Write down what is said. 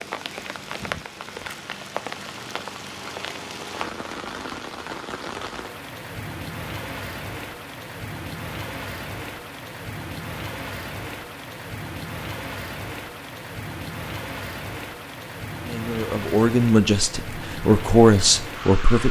Of organ majestic, or chorus, or perfect